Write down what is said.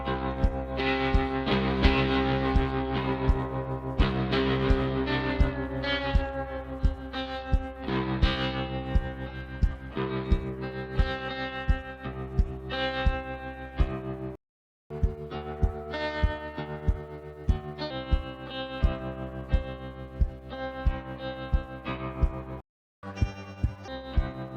(no speech)